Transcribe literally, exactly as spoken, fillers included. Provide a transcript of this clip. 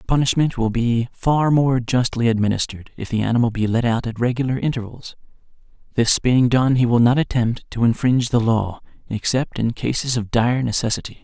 Punishment will be far more justly administered if the animal be let out at regular intervals. This being done, he will not attempt to infringe the law, except in cases of dire necessity.